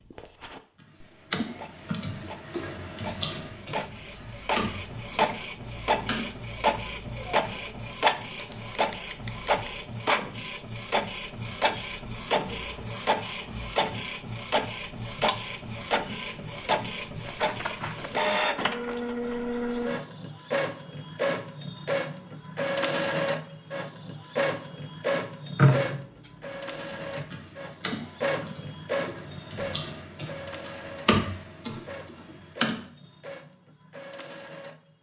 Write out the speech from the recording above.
(no speech)